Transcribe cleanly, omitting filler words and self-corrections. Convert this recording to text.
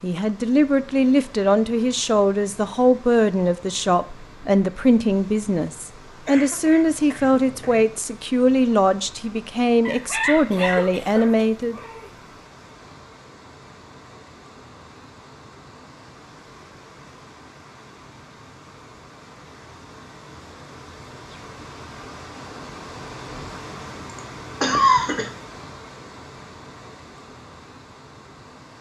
He had deliberately lifted onto his shoulders the whole burden of the shop and the printing business, and as soon as he felt its weight securely lodged, he became extraordinarily animated.